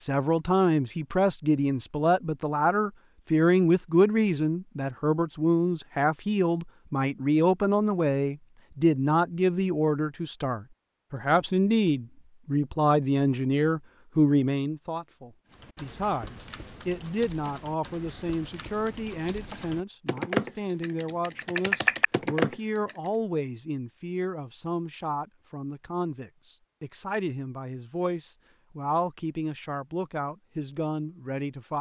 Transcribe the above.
Several times he pressed Gideon Spilett, but the latter, fearing with good reason that Herbert's wounds, half healed, might reopen on the way, did not give the order to start. "Perhaps indeed," replied the engineer, who remained thoughtful. Besides, it did not offer the same security, and its tenants, notwithstanding their watchfulness, were here always in fear of some shot from the convicts, excited him by his voice, while keeping a sharp lookout, his gun ready to fire.